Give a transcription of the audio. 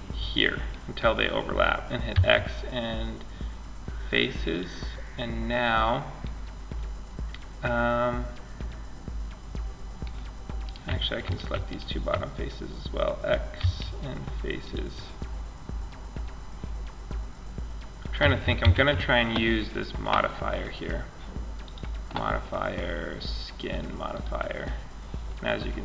here until they overlap, and hit X and faces. And now actually I can select these two bottom faces as well, X and faces. I'm trying to think, I'm going to try and use this modifier here. Modifier, skin modifier. And as you can